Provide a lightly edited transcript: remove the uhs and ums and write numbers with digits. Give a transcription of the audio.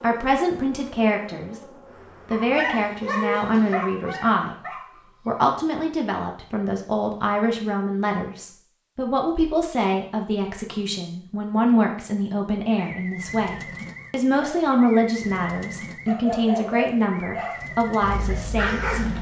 Our present printed characters, the very characters now under the reader's eye, were ultimately developed from those old Irish Roman letters. But what will people say of the execution when one works in the open air in this way? It is mostly on religious matters and contains a great number of lives of saints,